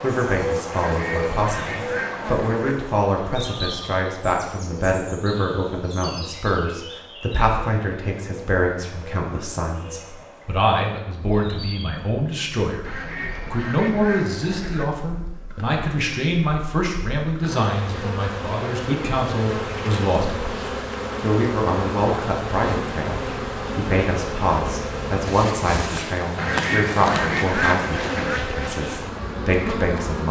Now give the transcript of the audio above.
Riverbank is followed where possible, but where windfall or precipice drives back from the bed of the river over the mountain spurs, the Pathfinder takes his bearings from countless signs. But I, that was born to be my own destroyer, could no more resist the offer than I could restrain my first rambling designs when my father's good counsel was lost. Though we were on a well-cut bridle trail, he bade us pause, as one side of the trail sheer dropped to 4,000 places, baked banks of mud.